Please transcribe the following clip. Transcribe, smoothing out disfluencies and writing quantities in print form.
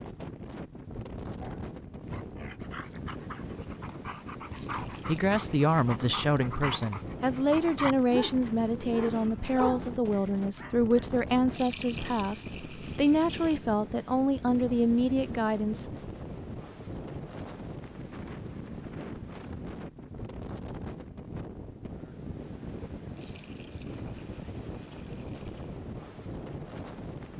He grasped the arm of the shouting person. As later generations meditated on the perils of the wilderness through which their ancestors passed, they naturally felt that only under the immediate guidance